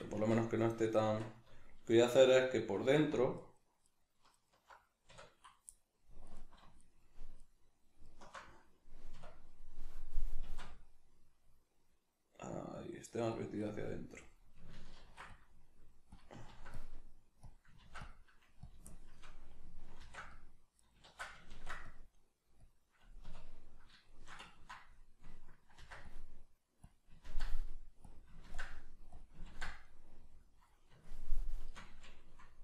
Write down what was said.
por lo menos que no esté tan... Lo que voy a hacer es que por dentro ahí esté más metido hacia adentro.